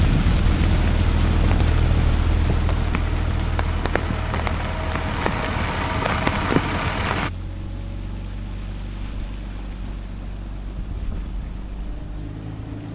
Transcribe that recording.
(no speech)